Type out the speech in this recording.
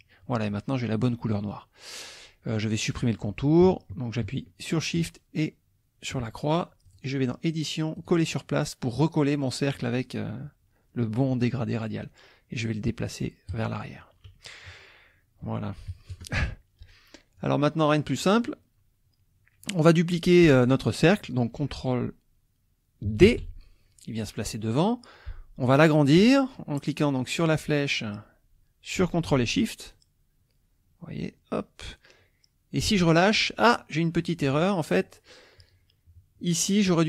Voilà, et maintenant j'ai la bonne couleur noire. Je vais supprimer le contour, donc j'appuie sur Shift et sur la croix, et je vais dans Édition, Coller sur place pour recoller mon cercle avec le bon dégradé radial. Et je vais le déplacer vers l'arrière. Voilà. Alors maintenant, rien de plus simple. On va dupliquer notre cercle, donc CTRL D, il vient se placer devant. On va l'agrandir en cliquant donc sur la flèche, sur CTRL et Shift. Vous voyez, hop. Et si je relâche, ah, j'ai une petite erreur en fait. Ici, j'aurais dû